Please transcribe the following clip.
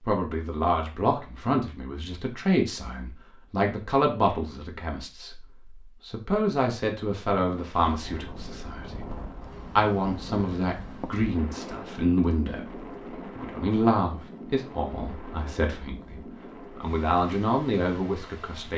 Probably the large block in front of me was just a trade sign, like the coloured bottles at a chemist's. Suppose I said to a fellow of the Pharmaceutical Society, "I want some of that green stuff in the window." He'd only laugh, is all, I said faintly. And with Algernon, the over-whisker crustacean,